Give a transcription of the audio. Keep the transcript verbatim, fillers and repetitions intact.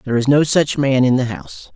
There is no such man in the house.